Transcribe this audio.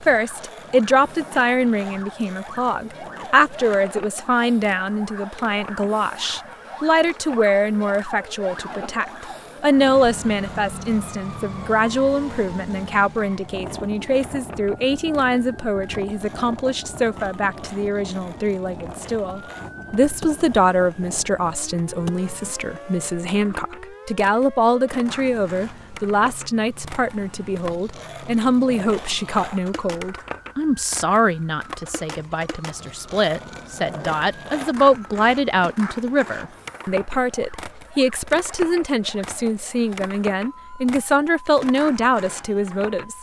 First, it dropped its iron ring and became a clog. Afterwards, it was fined down into the pliant galosh, lighter to wear and more effectual to protect. A no less manifest instance of gradual improvement than Cowper indicates when he traces through 80 lines of poetry his accomplished sofa back to the original three-legged stool. This was the daughter of Mr. Austen's only sister, Mrs. Hancock, to gallop all the country over, the last night's partner to behold, and humbly hope she caught no cold. "I'm sorry not to say goodbye to Mr. Split," said Dot, as the boat glided out into the river. They parted. He expressed his intention of soon seeing them again, and Cassandra felt no doubt as to his motives.